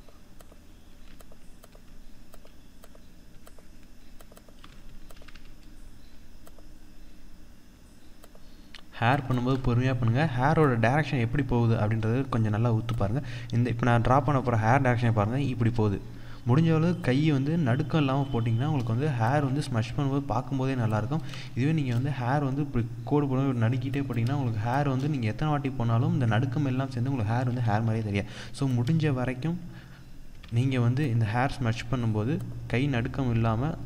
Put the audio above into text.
Hair பண்ணும்போது பொறுமையாக பண்ணுங்கள். ஹேரோட டேரெக்ஷன் எப்படி போகுது அப்படின்றது கொஞ்சம் நல்லா ஊற்று பாருங்கள். இப்போ நான் ட்ரா பண்ண போகிற ஹேர் டேரெக்ஷனை பாருங்கள், இப்படி போகுது. முடிஞ்ச அளவு கையை நடுக்கம் இல்லாமல் போட்டிங்கன்னா உங்களுக்கு ஹேர் ஸ்மஷ் பண்ணும்போது பார்க்கும்போதே நல்லாயிருக்கும். இதுவே நீங்கள் ஹேர் இப்படி கோடு போட நடுக்கிட்டே போட்டிங்கன்னா உங்களுக்கு ஹேர் நீங்கள் எத்தனை வாட்டி போனாலும் இந்த நடுக்கம் எல்லாம் சேர்ந்து உங்களுக்கு ஹேர் ஹேர் மாதிரியே தெரியாது. ஸோ முடிஞ்ச வரைக்கும் நீங்கள் இந்த ஹேர் ஸ்மஷ் பண்ணும்போது கை நடுக்கம் இல்லாமல்